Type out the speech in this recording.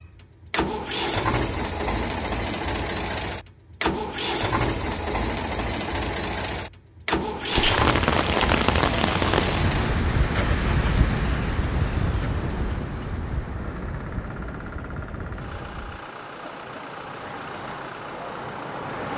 (no speech)